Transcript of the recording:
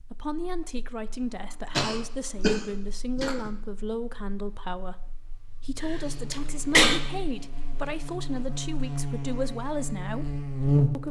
Upon the antique writing desk that housed the safe burned a single lamp of low candle power. He told us the taxes must be paid, but I thought another 2 weeks would do as well as now.